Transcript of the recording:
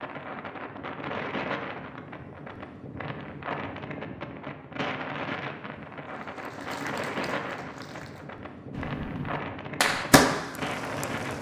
(no speech)